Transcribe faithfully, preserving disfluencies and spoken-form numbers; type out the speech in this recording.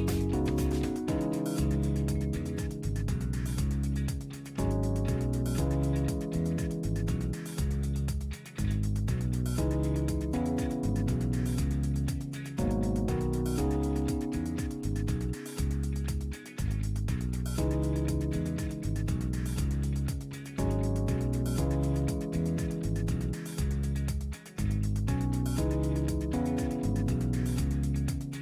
(no speech)